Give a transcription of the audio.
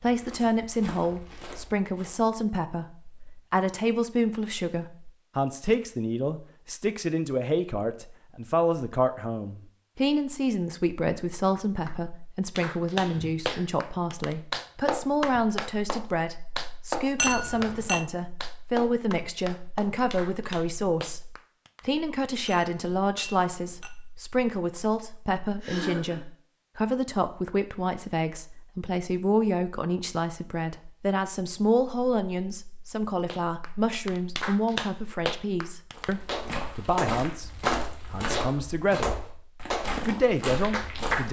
Place the turnips in whole, sprinkle with salt and pepper. Add a tablespoonful of sugar. Hans takes the needle, sticks it into a hay cart, and follows the cart home. Clean and season the sweetbreads with salt and pepper and sprinkle with lemon juice and chopped parsley. Put small rounds of toasted bread, scoop out some of the centre, fill with the mixture and cover with the curry sauce. Clean and cut a shad into large slices, sprinkle with salt, pepper and ginger. Cover the top with whipped whites of eggs and place a raw yolk on each slice of bread. Then add some small whole onions, some cauliflower, mushrooms and 1 cup of French peas. Goodbye, Hans. Hans comes to Gretel. Good day, Gretel.